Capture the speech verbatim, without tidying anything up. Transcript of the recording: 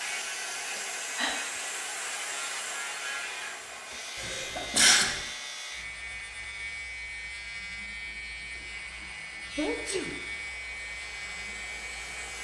Thank you.